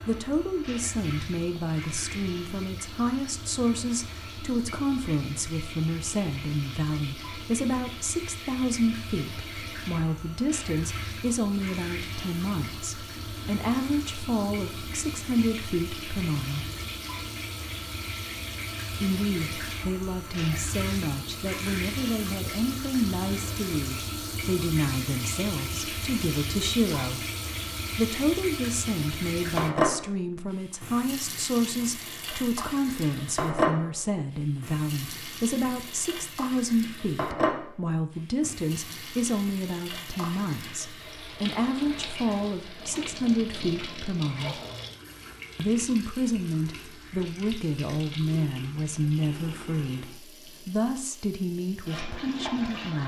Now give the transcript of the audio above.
The total descent made by the stream from its highest sources to its confluence with the Merced in the valley is about 6,000 feet, while the distance is only about 10 miles, an average fall of 600 feet per mile. Indeed, they loved him so much that whenever they had anything nice to eat, they denied themselves to give it to Shiro. The total descent made by the stream from its highest sources to its confluence with the Merced in the valley is about 6,000 feet, while the distance is only about 10 miles, an average fall of 600 feet per mile. This imprisonment the wicked old man was never freed. Thus did he meet with punishment at last.